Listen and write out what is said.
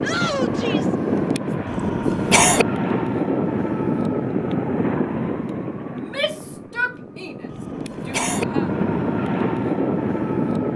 Oh, jeez! Mr. Penis, do you have...